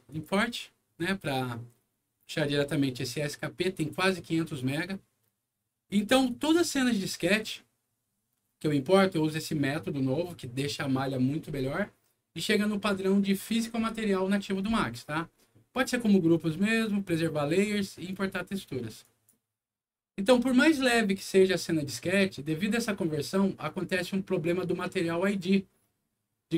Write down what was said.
import, né, para puxar diretamente esse SKP, tem quase 500 MB. Então, todas as cenas de disquete que eu importo, eu uso esse método novo, que deixa a malha muito melhor, e chega no padrão de físico-material nativo do Max, tá? Pode ser como grupos mesmo, preservar layers e importar texturas. Então, por mais leve que seja a cena disquete, devido a essa conversão, acontece um problema do material ID.